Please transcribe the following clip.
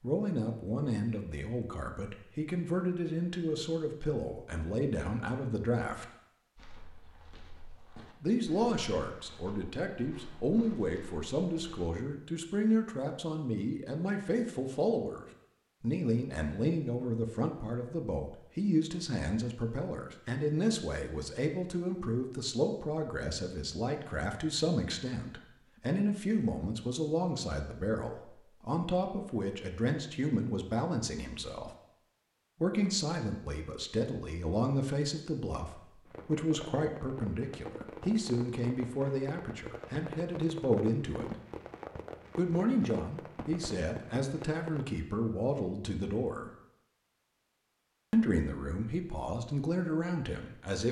Rolling up one end of the old carpet, he converted it into a sort of pillow and lay down out of the draft. These law sharks, or detectives, only wait for some disclosure to spring their traps on me and my faithful followers. Kneeling and leaning over the front part of the boat, he used his hands as propellers, and in this way was able to improve the slow progress of his light craft to some extent, and in a few moments was alongside the barrel, on top of which a drenched human was balancing himself. Working silently but steadily along the face of the bluff, which was quite perpendicular, he soon came before the aperture and headed his boat into it. "Good morning, John," he said as the tavern keeper waddled to the door. Entering the room, he paused and glared around him, as if